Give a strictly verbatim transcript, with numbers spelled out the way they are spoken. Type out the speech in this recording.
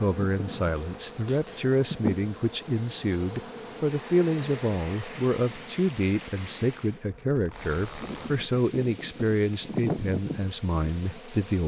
over in silence the rapturous meeting which ensued, for the feelings of all were of too deep and sacred a character for so inexperienced a pen as mine to deal with.